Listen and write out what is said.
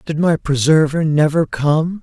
Did my preserver never come?